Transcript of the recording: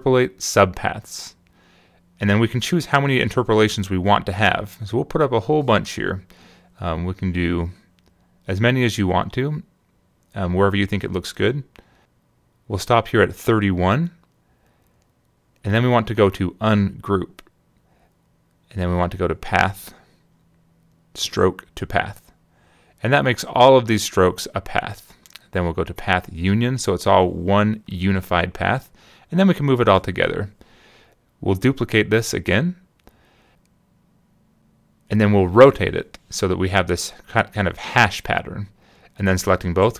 interpolate subpaths. And then we can choose how many interpolations we want to have. So we'll put up a whole bunch here. We can do as many as you want to, wherever you think it looks good. We'll stop here at 31. And then we want to go to ungroup. And then we want to go to path, stroke to path. And that makes all of these strokes a path. Then we'll go to path union, so it's all one unified path. And then we can move it all together. We'll duplicate this again. And then we'll rotate it so that we have this kind of hash pattern. And then selecting both,